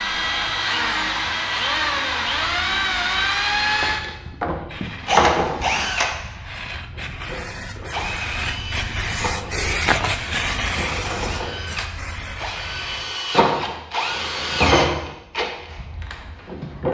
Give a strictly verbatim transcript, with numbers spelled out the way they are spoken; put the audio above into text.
(no speech)